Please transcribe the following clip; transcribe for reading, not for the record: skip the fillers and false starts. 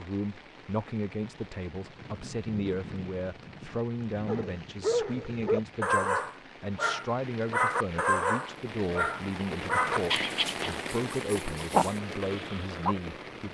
room, knocking against the tables, upsetting the earthenware, throwing down the benches, sweeping against the jugs, and striding over the furniture, reached the door leading into the court, and broke it open with one blow from his knee, which